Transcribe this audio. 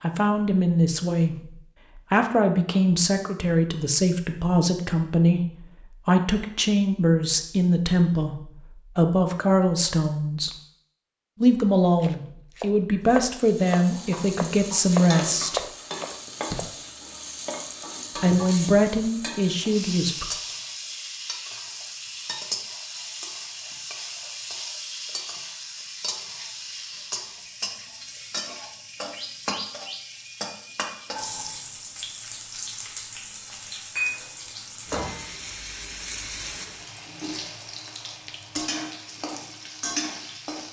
I found him in this way. After I became secretary to the Safe Deposit Company, I took chambers in the temple, above Cardinal Stones. Leave them alone. It would be best for them if they could get some rest. And when Breton issued his